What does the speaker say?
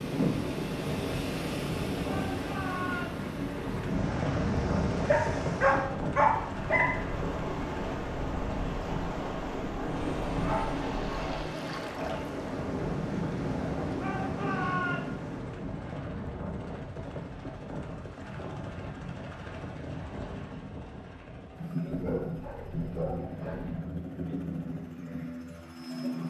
(no speech)